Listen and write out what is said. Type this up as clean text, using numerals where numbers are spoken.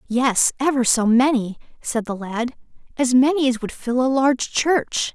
"Yes, ever so many," said the lad. "As many as would fill a large church."